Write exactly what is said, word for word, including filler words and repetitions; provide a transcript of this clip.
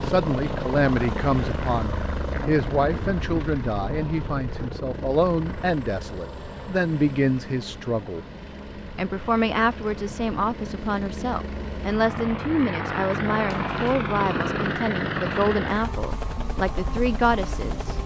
Suddenly, calamity comes upon him. His wife and children die, and he finds himself alone and desolate. Then begins his struggle. And performing afterwards the same office upon herself. In less than two minutes I was miring four rivals contending for the golden apple, like the three goddesses.